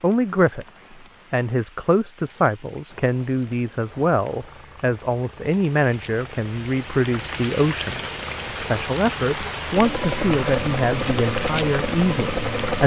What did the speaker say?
Only Griffin and his close disciples can do these as well as almost any manager can reproduce the ocean. Special Effort wants to feel that he has the entire evening